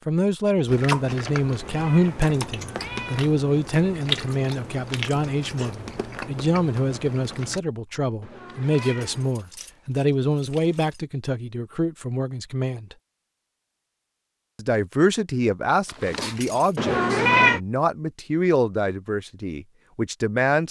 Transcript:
From those letters we learned that his name was Calhoun Pennington, that he was a lieutenant in the command of Captain John H. Morgan, a gentleman who has given us considerable trouble and may give us more, and that he was on his way back to Kentucky to recruit for Morgan's command. Diversity of aspects in the object, and not material diversity, which demands